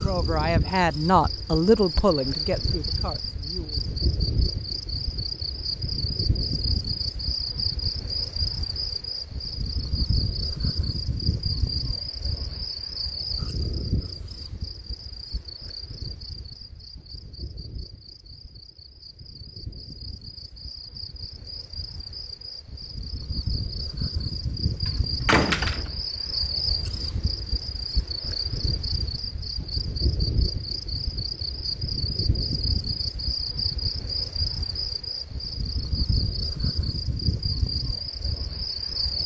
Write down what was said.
Moreover, I have had not a little pulling to get through the carts and mules.